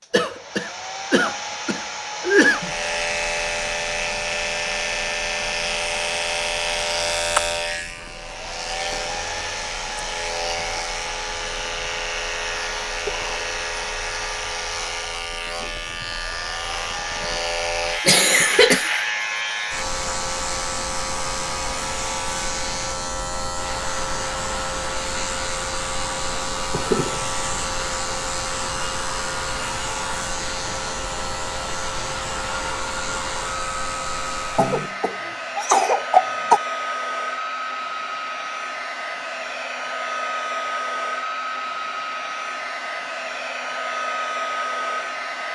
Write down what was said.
(no speech)